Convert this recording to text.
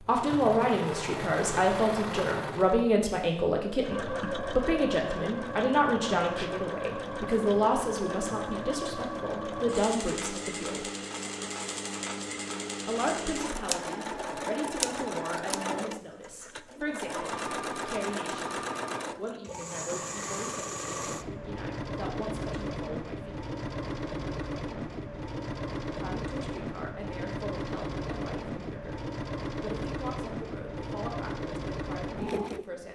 Often while riding the streetcars, I felt a germ rubbing against my ankle like a kitten. But being a gentleman, I did not reach down and kick it away, because the law says we must not be disrespectful to the dumb brutes of the field. A large principality, ready to go to war at a moment's notice. For example, Carrie Nation. One evening I rode from 47 without once touching the floor with my feet. Climb into a streetcar, and they are full of help and life and vigor. But a few blocks up the road, they fall backwards with the car and leave a person